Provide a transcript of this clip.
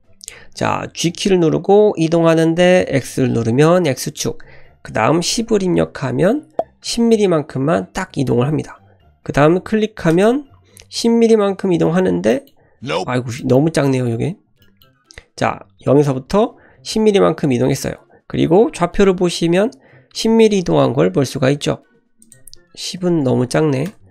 자, G키를 누르고 이동하는데 X를 누르면 X축, 그 다음 10을 입력하면 10mm만큼만 딱 이동을 합니다. 그 다음 클릭하면 10mm만큼 이동하는데 아이고 너무 작네요 이게. 자, 0에서부터 10mm만큼 이동했어요. 그리고 좌표를 보시면 10mm 이동한 걸 볼 수가 있죠. 10은 너무 작네.